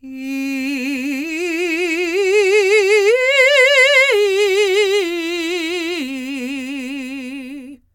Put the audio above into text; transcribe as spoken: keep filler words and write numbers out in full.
(no speech)